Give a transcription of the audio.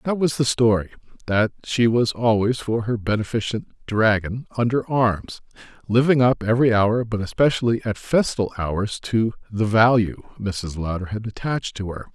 That was the story, that she was always, for her beneficent dragon, under arms, living up every hour, but especially at festal hours, to the value Mrs. Louder had attached to her.